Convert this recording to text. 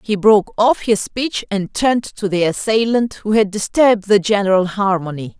He broke off his speech and turned to the assailant who had disturbed the general harmony.